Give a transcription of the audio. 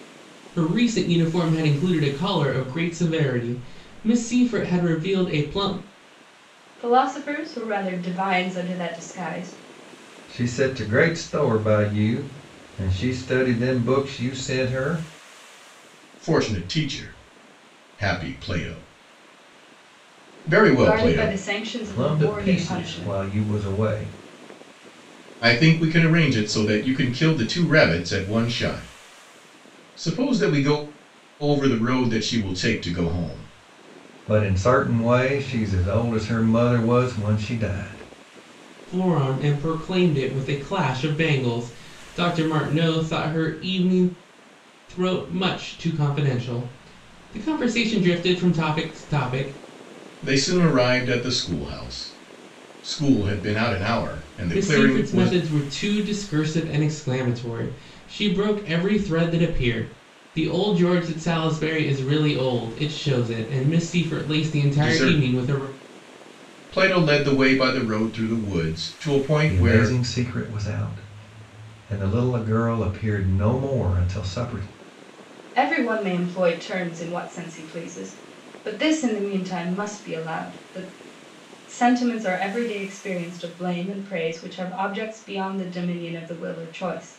Her recent uniform had included a collar of great severity. Miss Seyffert had revealed a plump... Philosophers were rather divines under that disguise. She set a great store by you, and she studied them books you sent her. Fortunate teacher. Happy Plato. Very well, Plato. Guarded by the sanctions of the board and punishment. While you was away. I think we can arrange it so that you can kill the 2 rabbits at one shot. Suppose that we go over the road that she will take to go home. But in certain ways, she's as old as her mother was when she died. Forearmed and proclaimed it with a clash of bangles. Dr. Martineau thought her evening throat much too confidential. The conversation drifted from topic to topic. They soon arrived at the schoolhouse. School had been out an hour, and the clearing was... Miss Seyffert's methods were too discursive and exclamatory. She broke every thread that appeared. The old George at Salisbury is really old, it shows it, and Miss Seyffert laced the entire evening with her... Plato led the way by the road through the woods, to a point where... The amazing secret was out, and the little girl appeared no more until supper. Everyone may employ terms in what sense he pleases, but this in the meantime must be allowed, that sentiments are everyday experienced of blame and praise which have objects beyond the dominion of the will or choice.